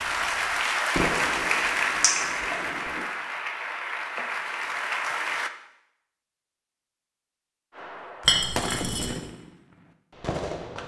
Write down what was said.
(no speech)